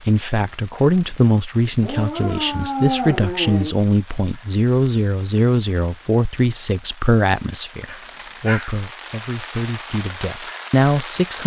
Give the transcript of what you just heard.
In fact, according to the most recent calculations, this reduction is only 0.0000436 per atmosphere, or per every 30 feet of depth. Now,